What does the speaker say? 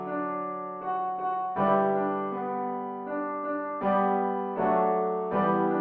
(no speech)